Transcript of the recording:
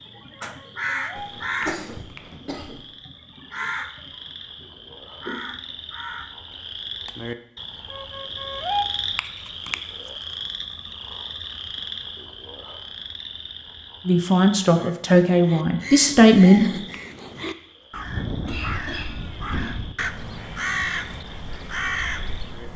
Very The fine stock of Tokay wine. This statement